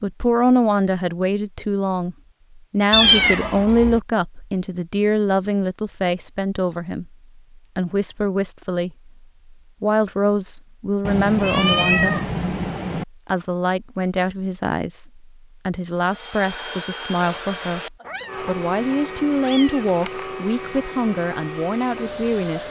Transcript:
But poor Onawandah had waited too long. Now he could only look up into the dear loving little face bent over him, and whisper wistfully, "Wild Rose will remember Onawandah," as the light went out of his eyes, and his last breath was a smile for her. But while he is too lame to walk, weak with hunger and worn out with weariness